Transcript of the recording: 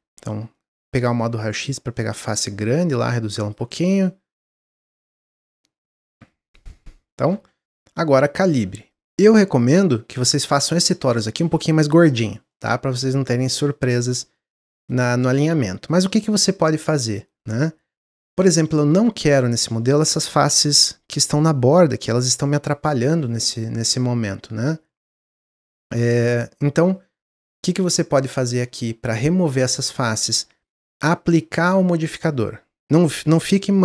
Então, pegar o modo raio-x para pegar a face grande lá, reduzir ela um pouquinho. Então, agora calibre. Eu recomendo que vocês façam esse torus aqui um pouquinho mais gordinho, tá? Para vocês não terem surpresas no alinhamento. Mas o que você pode fazer, né? Por exemplo, eu não quero nesse modelo essas faces que estão na borda, que elas estão me atrapalhando nesse momento, né? Então, o que você pode fazer aqui para remover essas faces? Aplicar o modificador. Não fique